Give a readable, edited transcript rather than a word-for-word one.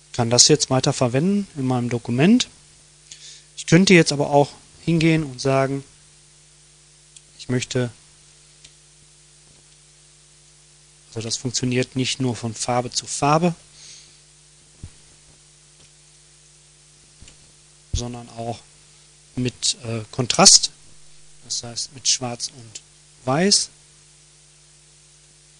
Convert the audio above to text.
kann das jetzt weiter verwenden in meinem Dokument. Ich könnte jetzt aber auch hingehen und sagen, ich möchte, also das funktioniert nicht nur von Farbe zu Farbe, sondern auch mit Kontrast, das heißt mit Schwarz und Weiß.